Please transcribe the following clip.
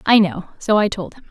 I know, so I told him.